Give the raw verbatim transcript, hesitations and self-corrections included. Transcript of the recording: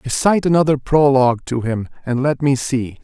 Cite another prologue to him, and let me see.